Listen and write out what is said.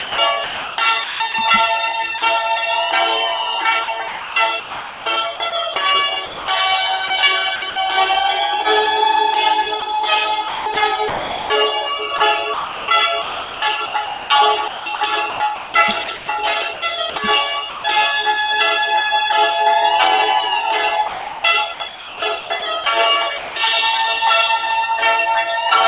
(no speech)